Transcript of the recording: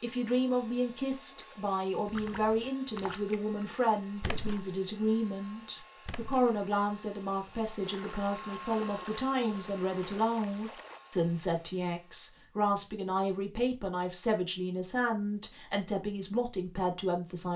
If you dream of being kissed by or being very intimate with a woman friend, it means a disagreement. The coroner glanced at a marked passage in the personal column of the Times and read it aloud. Said T. X., grasping an ivory paper knife savagely in his hand, and tapping his blotting pad to emphasize